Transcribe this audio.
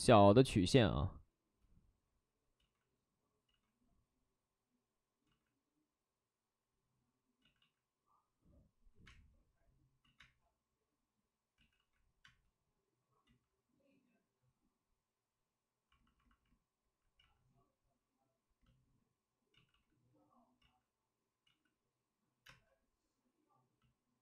小的曲线啊。